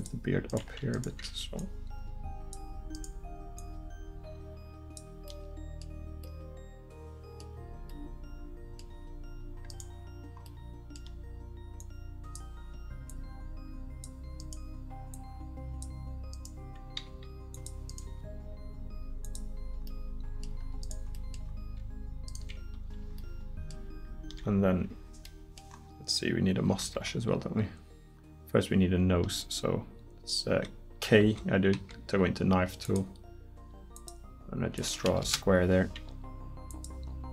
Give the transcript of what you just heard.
the beard up here a bit as well. And then, let's see, we need a mustache as well, don't we? First we need a nose, so it's K, I do to go into knife tool, and I just draw a square there.